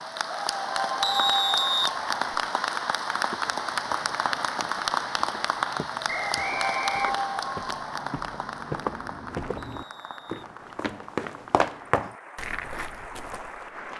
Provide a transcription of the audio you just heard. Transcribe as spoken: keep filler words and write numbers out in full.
(no speech)